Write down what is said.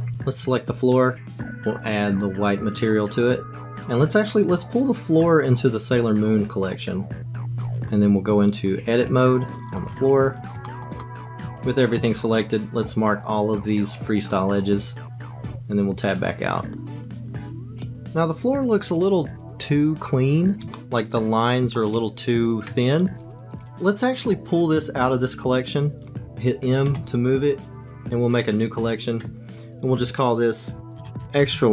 Let's select the floor. We'll add the white material to it. And let's pull the floor into the Sailor Moon collection. And then we'll go into edit mode on the floor. With everything selected, let's mark all of these freestyle edges. And then we'll tab back out. Now the floor looks a little too clean, like the lines are a little too thin. Let's actually pull this out of this collection, hit M to move it, and we'll make a new collection. And we'll just call this Extra